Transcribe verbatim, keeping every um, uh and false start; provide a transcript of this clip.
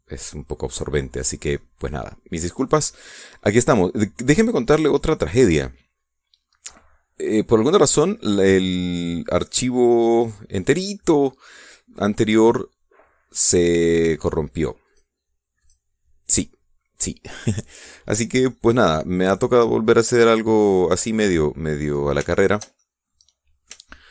es un poco absorbente, así que, pues nada, mis disculpas. Aquí estamos. Déjenme contarle otra tragedia. Eh, por alguna razón, el archivo enterito anterior se corrompió. Sí, sí. Así que, pues nada, me ha tocado volver a hacer algo así medio, medio a la carrera.